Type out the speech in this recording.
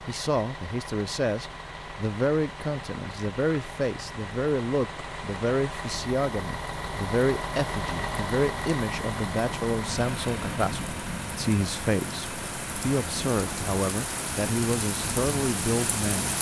He saw, the history says, the very countenance, the very face, the very look, the very physiognomy, the very effigy, the very image of the bachelor Samson Carrasco. See his face. He observed, however, that he was a sturdily built man,